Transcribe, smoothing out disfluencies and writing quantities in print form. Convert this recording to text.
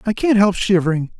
I can't help shivering.